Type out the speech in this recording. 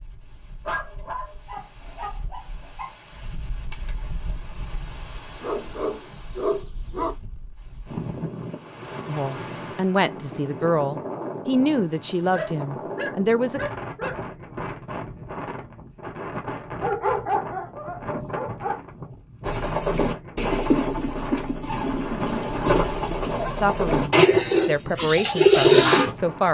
And went to see the girl. He knew that she loved him, and there was suffering. Their preparations so far